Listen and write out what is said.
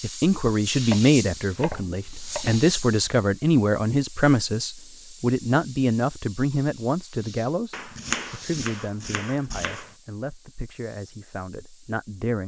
if inquiry should be made after Wolkenlicht, and this were discovered anywhere on his premises, would it not be enough to bring him at once to the gallows? Attributed them to the vampire, and left the picture as he found it, not daring